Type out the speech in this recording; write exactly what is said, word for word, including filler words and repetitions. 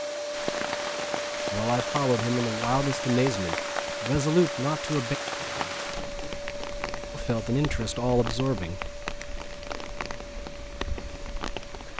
while I followed him in the wildest amazement, resolute not to abandon. I felt an interest all-absorbing.